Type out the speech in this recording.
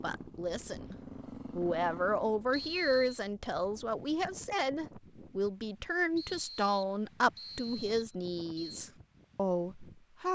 But listen, whoever overhears and tells what we have said will be turned to stone up to his knees." "Oh, how